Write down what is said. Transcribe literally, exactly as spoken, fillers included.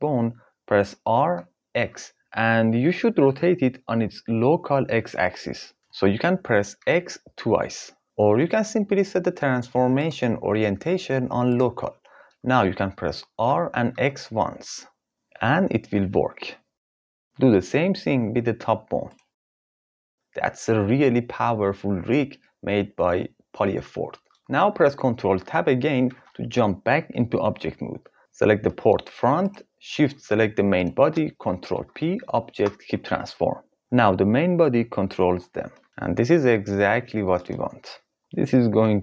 bone, press R, X, and you should rotate it on its local X-axis. So you can press X twice, or you can simply set the transformation orientation on local. Now you can press R and X once, and it will work. Do the same thing with the top bone. That's a really powerful rig made by Polyeffort. Now press control tab again to jump back into object mode. Select the port front, shift select the main body, control P, object keep transform. Now the main body controls them. And this is exactly what we want. This is going